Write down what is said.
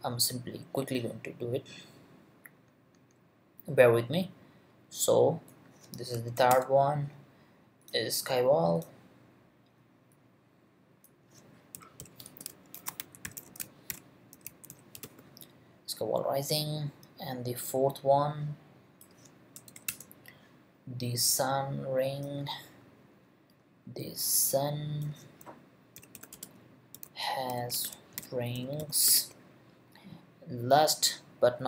I'm simply quickly going to do it. Bear with me. So this is the third one, is skywall. Skywall rising, and the fourth one, the sun ring. The sun has rings. Last but